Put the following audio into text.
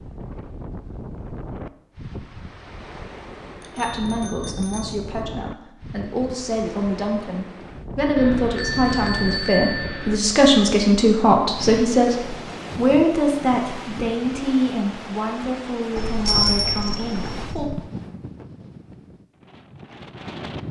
Captain Mangles and Monsieur Petronel, and all the sailors on the Duncan. Glenarvan thought it was high time to interfere, but the discussion was getting too hot, so he said, "Where does that dainty and wonderful little mother come in?"